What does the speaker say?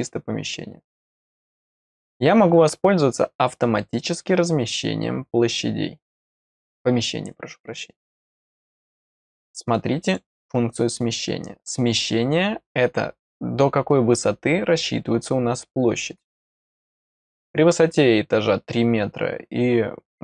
место помещения. Я могу воспользоваться автоматическим размещением помещений. Смотрите функцию смещения. Смещение – это до какой высоты рассчитывается у нас площадь. При высоте этажа 3 метра и